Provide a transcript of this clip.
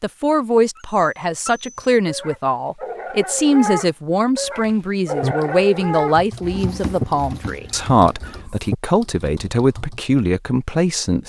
The four-voiced part has such a clearness withal. It seems as if warm spring breezes were waving the lithe leaves of the palm tree. It's heart that he cultivated her with peculiar complacence.